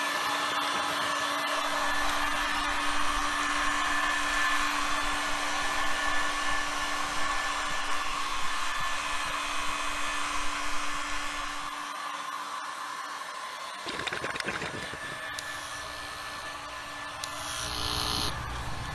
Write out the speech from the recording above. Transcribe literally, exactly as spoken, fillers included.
(no speech)